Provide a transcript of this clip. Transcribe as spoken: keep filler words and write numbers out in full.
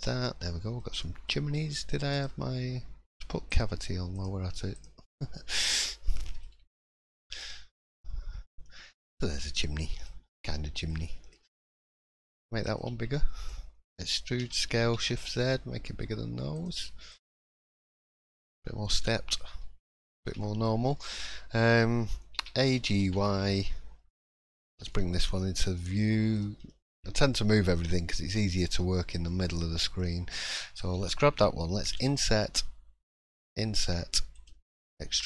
that. There we go. Got some chimneys. Did I have my let's put cavity on while we're at it? So there's a chimney, kind of chimney. Make that one bigger. Extrude, scale, shift Z, make it bigger than those. Bit more stepped, bit more normal. Um, A G Y. Let's bring this one into view. I tend to move everything because it's easier to work in the middle of the screen. So let's grab that one. Let's inset, inset, extrude.